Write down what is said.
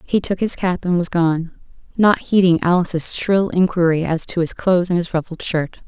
He took his cap and was gone, not heeding Alice's shrill inquiry as to his clothes and his ruffled shirt.